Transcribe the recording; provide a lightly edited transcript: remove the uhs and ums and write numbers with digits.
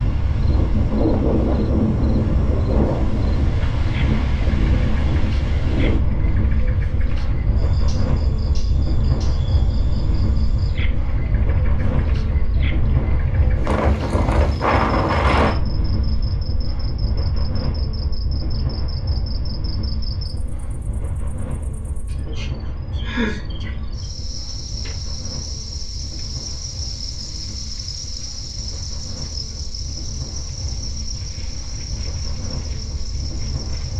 (no speech)